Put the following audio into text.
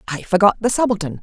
I forgot the subaltern.